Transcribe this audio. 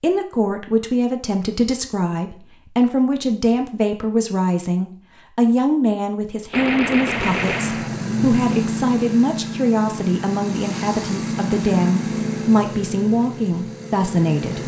In the court which we have attempted to describe, and from which a damp vapor was rising, a young man with his hands in his pockets, who had excited much curiosity among the inhabitants of the den, might be seen walking, fascinated.